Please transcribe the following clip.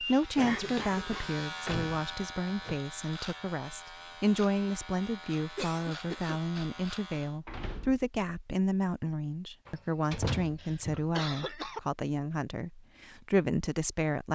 No chance for a bath appeared, so he washed his burning face and took a rest, enjoying the splendid view far over valley and intervale through the gap in the mountain range. "Barker wants a drink, and so do I," called the young hunter, driven to despair at last.